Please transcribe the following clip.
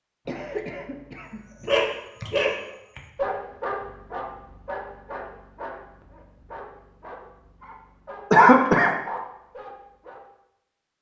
(no speech)